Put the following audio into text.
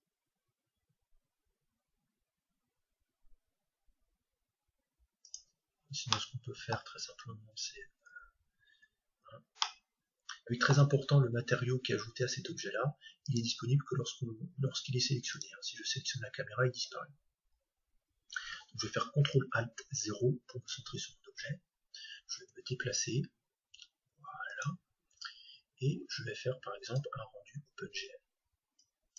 Sinon, ce qu'on peut faire très simplement, c'est... Voilà. Oui, très important, le matériau qui est ajouté à cet objet-là, il est disponible que lorsqu'il est sélectionné. Si je sélectionne la caméra, il disparaît. Donc, je vais faire CTRL-ALT-0 pour me centrer sur cet objet. Je vais me déplacer. Voilà. Et je vais faire par exemple un rendu OpenGL.